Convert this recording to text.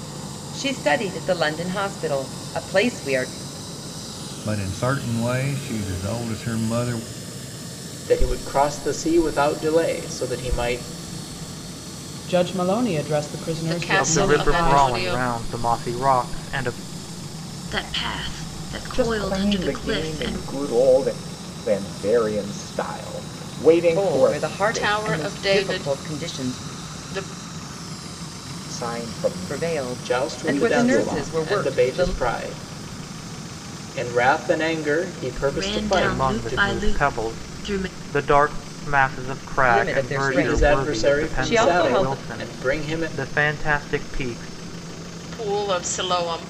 She studied at the London Hospital, a place we are... But in certain ways, she's as old as her mother. That he would cross the sea without delay, so that he might... Judge Maloney addressed the prisoners... The river brawling round the mossy rocks and of... That path that coiled under the cliff and... good old Van Varian style, waiting for the hard Tower of David. Difficult conditions. The sign from prevailed, joust with the nurses were worked, and the babe's pride. In wrath and anger, he purposed to fight among the loose pebbles, the dark masses of crag and verdure his adversary from Sally Wilson, and bring him at the fantastic peaks. Pool of Siloam.